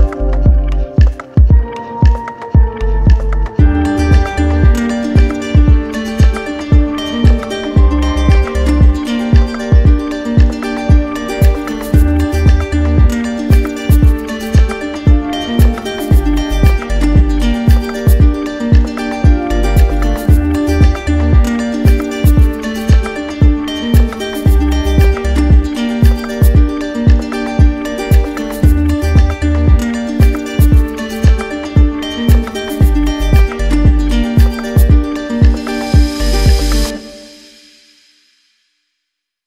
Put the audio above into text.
(no speech)